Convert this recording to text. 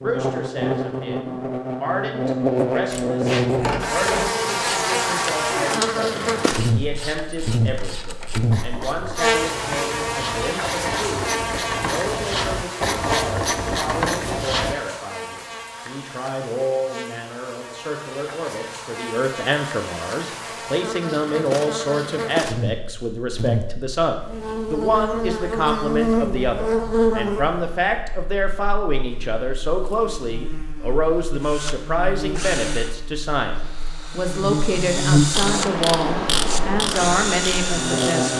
Brewster says of him, ardent, restless, he attempted everything, and once having obtained a glimpse of truth, he tried all manner of circular orbits for the Earth and for Mars, placing them in all sorts of aspects with respect to the Sun. The one is the complement of the other, and from the fact of their following each other so closely arose the most surprising benefits to science. Was located outside the wall, as are many of the best